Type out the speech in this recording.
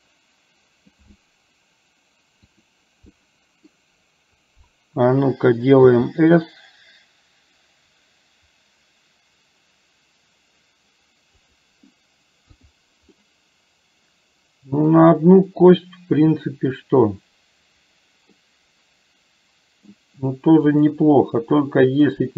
А ну-ка делаем S. Ну, на одну кость, в принципе, что? Ну, тоже неплохо. Только если